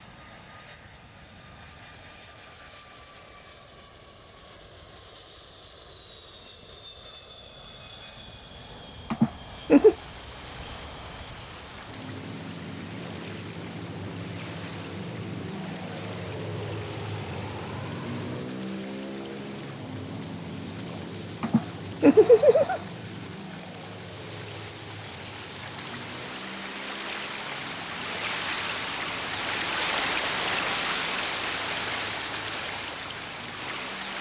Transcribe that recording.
(no speech)